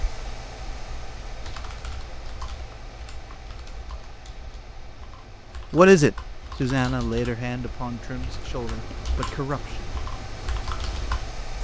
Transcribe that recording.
What is it? Susanna laid her hand upon Trim's shoulder. But corruption.